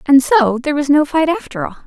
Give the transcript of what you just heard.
And so there was no fight after all.